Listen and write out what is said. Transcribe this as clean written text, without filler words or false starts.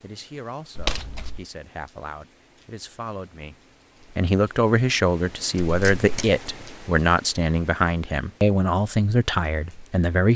"It is here also," he said half aloud. "It has followed me." And he looked over his shoulder to see whether the "it" were not standing behind him. When all things are tired, and the very